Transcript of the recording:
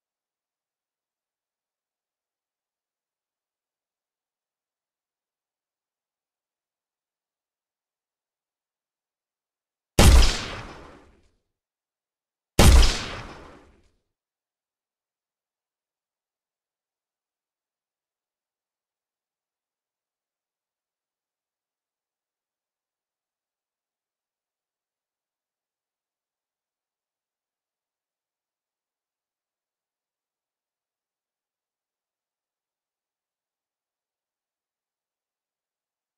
(no speech)